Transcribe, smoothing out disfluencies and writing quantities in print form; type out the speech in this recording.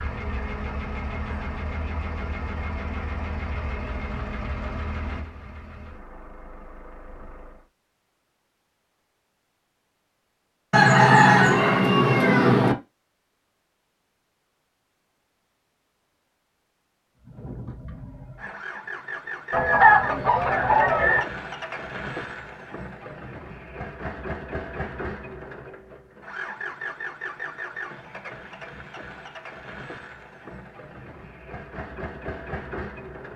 (no speech)